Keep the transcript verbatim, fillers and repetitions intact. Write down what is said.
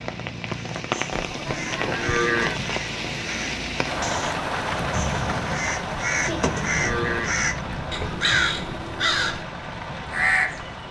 (no speech)